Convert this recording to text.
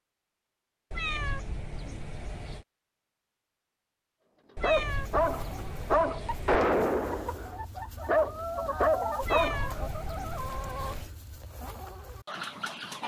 (no speech)